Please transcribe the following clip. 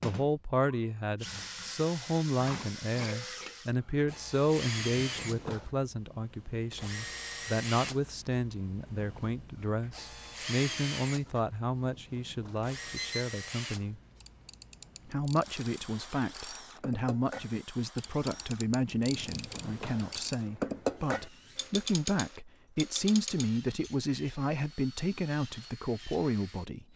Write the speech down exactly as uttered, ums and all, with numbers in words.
The whole party had so homelike an air, and appeared so engaged with their pleasant occupations, that notwithstanding their quaint dress, Nathan only thought how much he should like to share their company. How much of it was fact, and how much of it was the product of imagination, I cannot say, but, looking back, it seems to me that it was as if I had been taken out of the corporeal body,